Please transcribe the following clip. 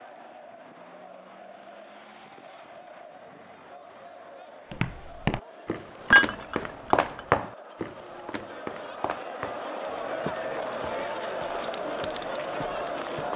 (no speech)